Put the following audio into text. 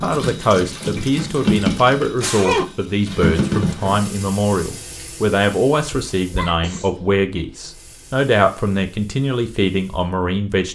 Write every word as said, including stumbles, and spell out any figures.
Part of the coast appears to have been a favourite resort for these birds from time immemorial, where they have always received the name of weregeese, no doubt from their continually feeding on marine vegetables.